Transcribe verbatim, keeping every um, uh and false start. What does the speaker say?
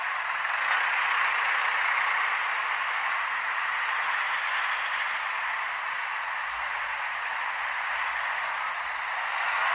(no speech)